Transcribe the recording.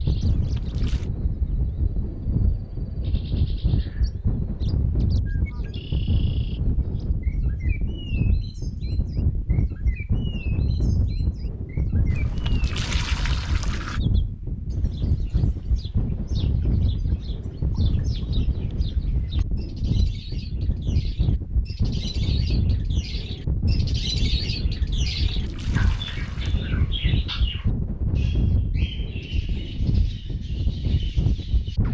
(no speech)